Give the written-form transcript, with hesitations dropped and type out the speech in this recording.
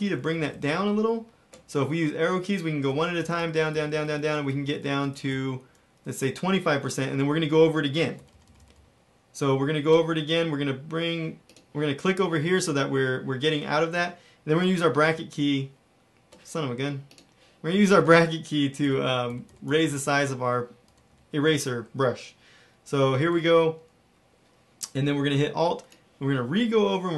key to bring that down a little. So if we use arrow keys, we can go one at a time, down, down, down, down, down, and we can get down to, let's say 25%, and then we're going to go over it again. So we're going to go over it again. We're going to click over here so that we're getting out of that. And then we're going to use our bracket key. Son of a gun. We're going to use our bracket key to raise the size of our eraser brush. So here we go. And then we're going to hit Alt. We're going to re-go over.